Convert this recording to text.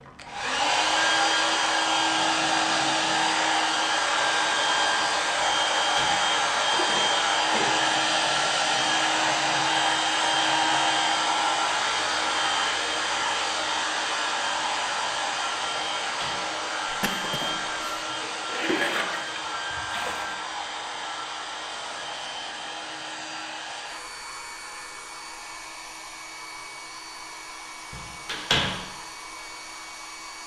(no speech)